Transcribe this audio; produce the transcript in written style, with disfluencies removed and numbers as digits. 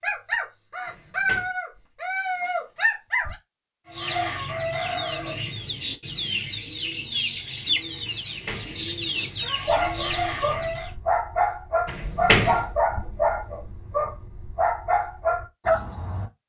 (no speech)